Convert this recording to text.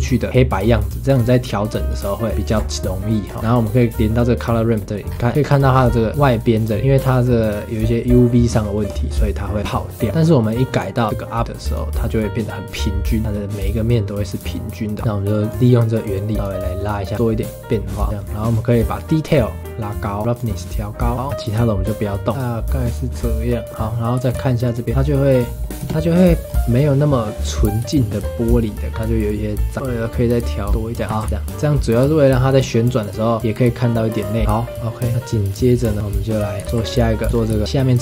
去的黑白样子，这样在调整的时候会比较容易哈。然后我们可以连到这个 color ramp 这里，可以看到它的这个外边这里，因为它这个有一些 UV 上的问题，所以它会跑掉。但是我们一改到这个 up 的时候，它就会变得很平均，它的每一个面都会是平均的。那我们就利用这个原理稍微来拉一下，做一点变化，这样。然后我们可以把 detail 拉高 ，roughness 调高，好，其他的我们就不要动，大概是这样。好，然后再看一下这边，它就会没有那么纯净的玻璃的，它就有一些脏，可以再调多一点。好，这样主要是为了让它在旋转的时候也可以看到一点内。好 ，OK， 那紧接着呢，我们就来做下一个，做这个下面